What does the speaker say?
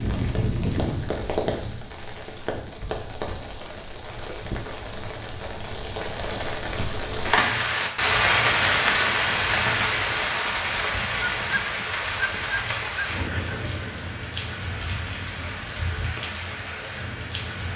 (no speech)